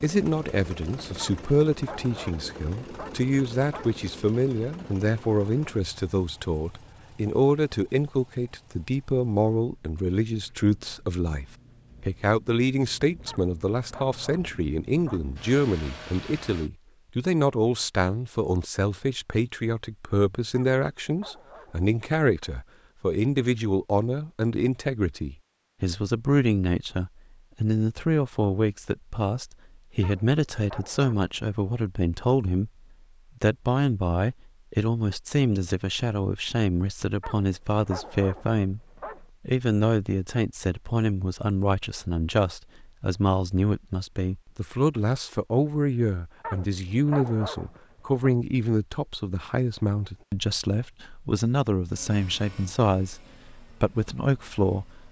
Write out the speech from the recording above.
Is it not evidence of superlative teaching skill to use that which is familiar and therefore of interest to those taught in order to inculcate the deeper moral and religious truths of life? Take out the leading statesmen of the last half-century in England, Germany, and Italy. Do they not all stand for unselfish patriotic purpose in their actions, and in character for individual honor and integrity? His was a brooding nature, and in the 3 or 4 weeks that passed he had meditated so much over what had been told him, that by and by it almost seemed as if a shadow of shame rested upon his father's fair fame. Even though the attaint set upon him was unrighteous and unjust, as Miles knew it must be. The flood lasts for over a year, and is universal, covering even the tops of the highest mountains. Just left was another of the same shape and size, but with an oak floor,